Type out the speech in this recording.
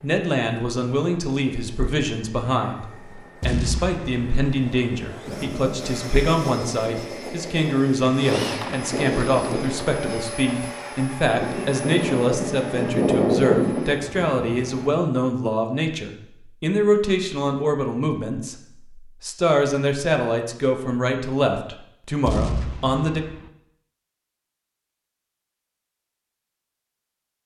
Ned Land was unwilling to leave his provisions behind, and despite the impending danger, he clutched his pig on one side, his kangaroos on the other, and scampered off with respectable speed. In fact, as naturalists have ventured to observe, dexterality is a well-known law of nature. In their rotational and orbital movements, stars and their satellites go from right to left. Tomorrow, on the